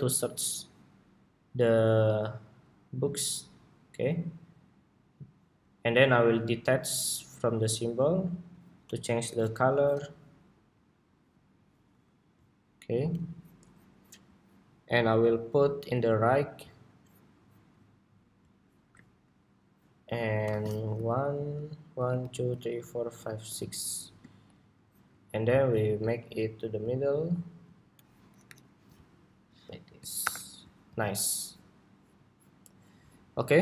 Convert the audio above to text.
to search the books. Okay, and then I will detach from the symbol to change the color. Okay, and I will put in the right and 1 2 3 4 5 6, and then we make it to the middle like this. Nice. Okay.